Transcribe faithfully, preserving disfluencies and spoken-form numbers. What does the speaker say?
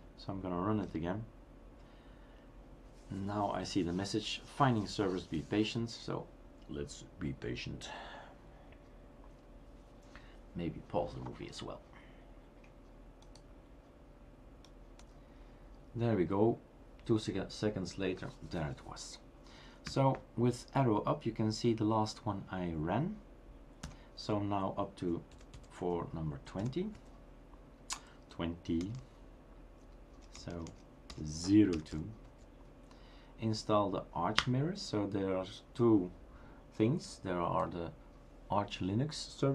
So I'm going to run it again. Now I see the message, finding servers, be patient. So let's be patient. Maybe pause the movie as well. There we go. Two sec seconds later, there it was. So with arrow up, you can see the last one I ran. So now up to for number twenty. twenty. So zero two. Install the Arch mirrors. So there are two things. There are the Arch Linux servers.